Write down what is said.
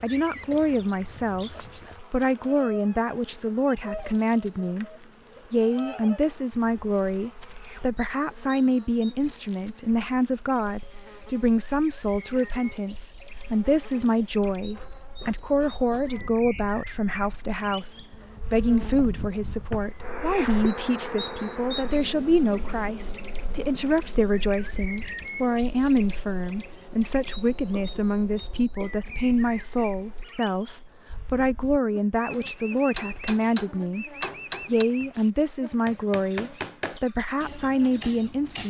I do not glory of myself, but I glory in that which the Lord hath commanded me. Yea, and this is my glory, that perhaps I may be an instrument in the hands of God, to bring some soul to repentance, and this is my joy. And Korihor did go about from house to house, begging food for his support. Why do you teach this people that there shall be no Christ, to interrupt their rejoicings? For I am infirm, and such wickedness among this people doth pain my soul, but I glory in that which the Lord hath commanded me. Yea, and this is my glory, that perhaps I may be an instrument